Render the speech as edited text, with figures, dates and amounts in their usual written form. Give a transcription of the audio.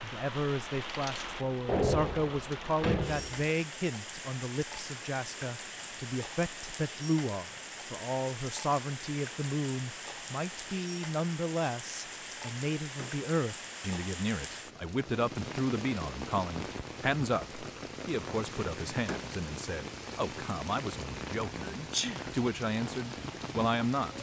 Ever as they flashed forward, Sarka was recalling that vague hint on the lips of Jaska to the effect that Luar, for all her sovereignty of the moon, might be, nonetheless, a native of the earth. To get near it, I whipped it up and threw the bead on him, calling, "Hands up." He, of course, put up his hands and then said, "Oh, come, I was only joking." To which I answered, "Well, I am not.